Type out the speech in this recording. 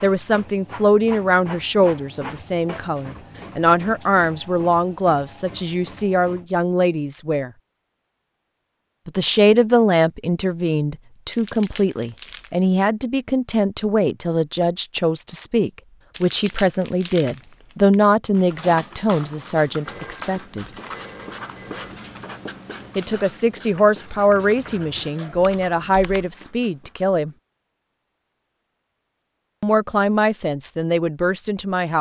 There was something floating around her shoulders of the same color, and on her arms were long gloves, such as you see our young ladies wear. But the shade of the lamp intervened too completely, and he had to be content to wait till the judge chose to speak, which he presently did, though not in the exact tones the sergeant expected. It took a 60-horsepower racing machine going at a high rate of speed to kill him. No more climb my fence than they would burst into my house.